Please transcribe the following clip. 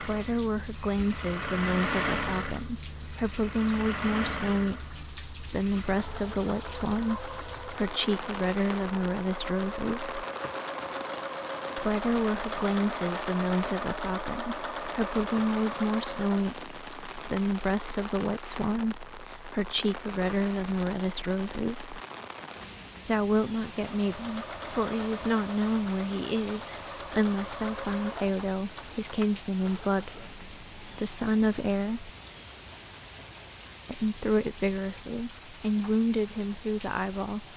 Brighter were her glances than those of the falcon. Her bosom was more snowy than the breast of the white swan, her cheek redder than the reddest roses. Brighter were her glances than those of the falcon. Her bosom was more snowy than the breast of the white swan, her cheek redder than the reddest roses. Thou wilt not get Mabon, for it is not known where he is, unless thou find Theodel, his kinsman in blood, the son of Aer. And threw it vigorously, and wounded him through the eyeball.